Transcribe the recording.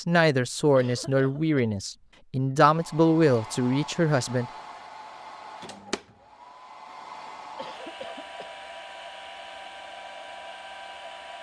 neither soreness nor weariness, indomitable will to reach her husband.